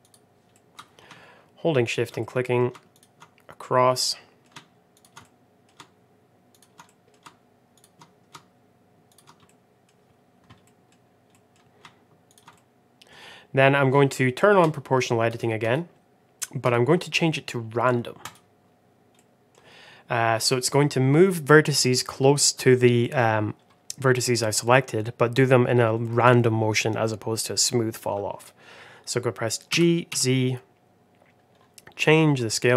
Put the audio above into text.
holding shift and clicking across. Then I'm going to turn on proportional editing again, but I'm going to change it to random. So it's going to move vertices close to the vertices I've selected, but do them in a random motion as opposed to a smooth fall off. So go press G, Z, change the scale